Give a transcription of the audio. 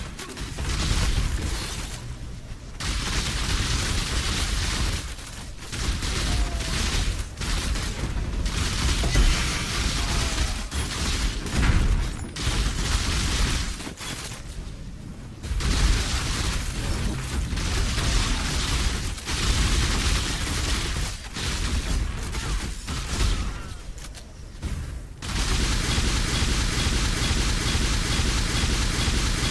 (no speech)